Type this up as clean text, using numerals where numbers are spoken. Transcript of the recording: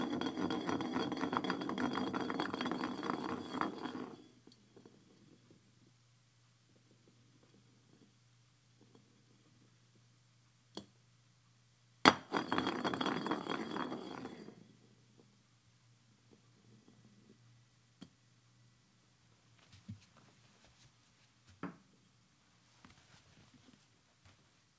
(no speech)